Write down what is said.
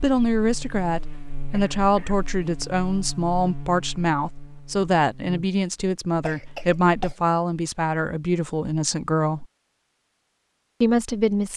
spit on the aristocrat, and the child tortured its own small, parched mouth, so that, in obedience to its mother, it might defile and bespatter a beautiful, innocent girl. She must have been